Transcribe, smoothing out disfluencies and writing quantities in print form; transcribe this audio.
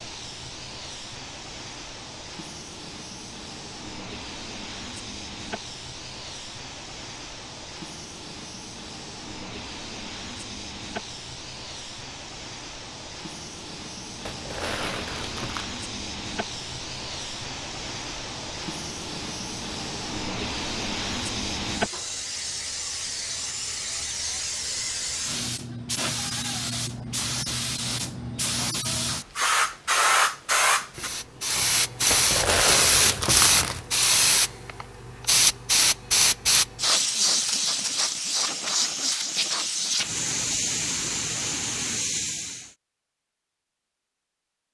(no speech)